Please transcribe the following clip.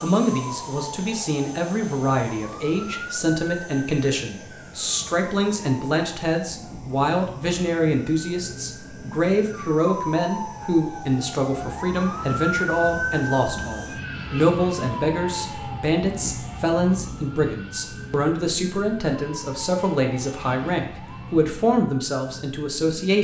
Among these was to be seen every variety of age, sentiment, and condition, striplings and blanched heads, wild, visionary enthusiasts, grave, heroic men who, in the struggle for freedom, had ventured all and lost all, nobles and beggars, bandits, felons, and brigands, were under the superintendence of several ladies of high rank, who had formed themselves into associations